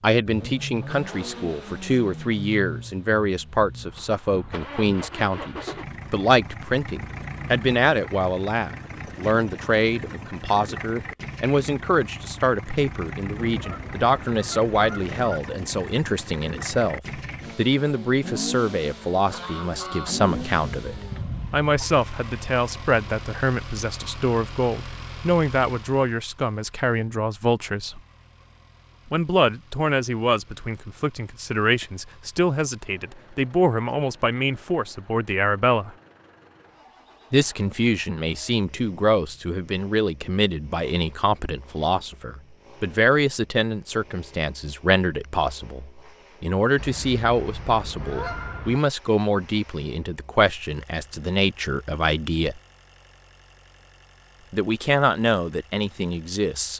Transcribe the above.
I had been teaching country school for 2 or 3 years in various parts of Suffolk and Queens counties, but liked printing, had been at it while a lad, learned the trade of a compositor, and was encouraged to start a paper in the region. The doctrine is so widely held and so interesting in itself that even the briefest survey of philosophy must give some account of it. I myself had the tale spread that the hermit possessed a store of gold, knowing that would draw your scum as carrion draws vultures. When Blood, torn as he was between conflicting considerations, still hesitated, they bore him almost by main force aboard the Arabella. This confusion may seem too gross to have been really committed by any competent philosopher, but various attendant circumstances rendered it possible. In order to see how it was possible, we must go more deeply into the question as to the nature of idea. That we cannot know that anything exists